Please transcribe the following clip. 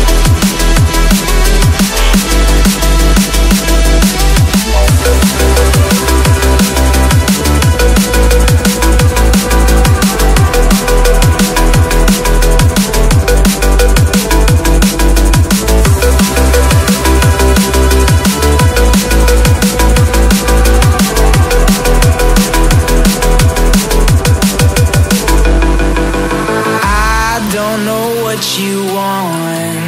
You want